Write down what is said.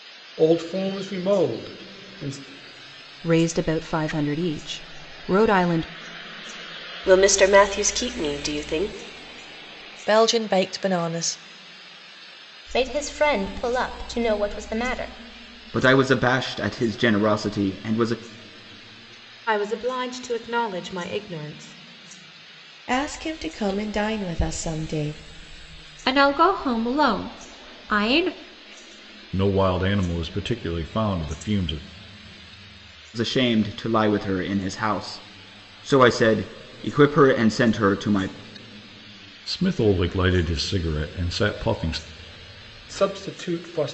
Old forms remold. Raised about 500 each. Rhode Island. Will Mr. Matthews keep me, do you think? Belgian baked bananas. Made his friend pull up to know what was the matter. But I was abashed at his generosity and I was obliged to acknowledge my ignorance. Ask him to come and dine with us some day. And I'll go home alone. I ain't. No wild animal is particularly fond of the fumes of. I was ashamed to lie with her in his house. So I said, equip her and send her to my. Smith Oldwick lighted his cigarette and sat puffing. Substitute for